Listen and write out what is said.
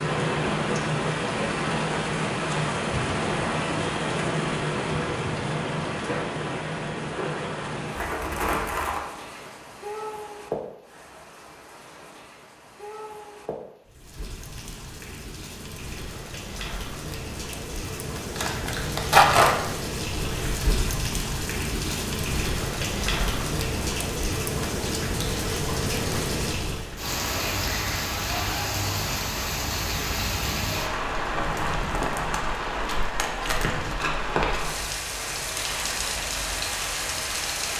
(no speech)